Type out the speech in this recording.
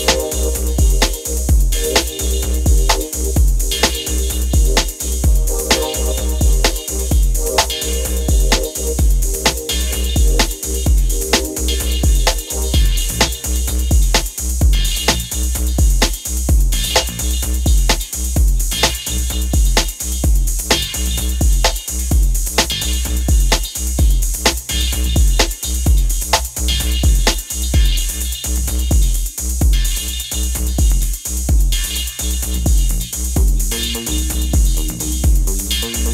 (no speech)